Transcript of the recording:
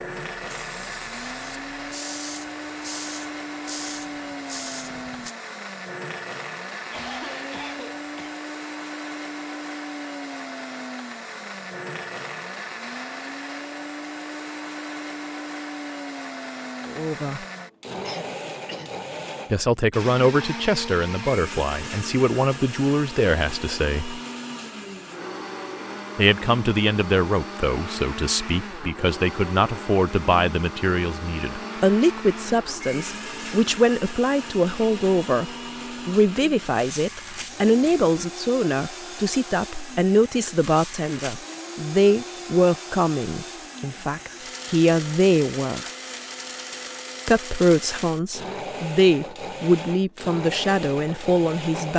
Guess I'll take a run over to Chester and the Butterfly and see what one of the jewelers there has to say. They had come to the end of their rope, though, so to speak, because they could not afford to buy the materials needed. A liquid substance, which when applied to a holdover, revivifies it and enables its owner to sit up and notice the bartender. They were coming. In fact, here they were. Cutthroat's Hans, they would leap from the shadow and fall on his back.